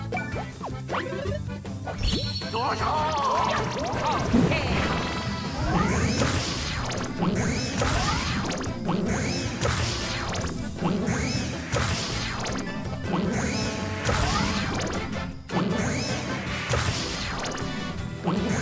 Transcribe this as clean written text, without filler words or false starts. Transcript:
(no speech)